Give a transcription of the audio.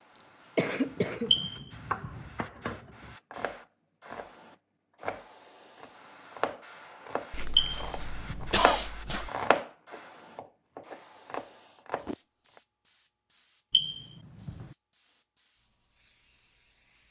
(no speech)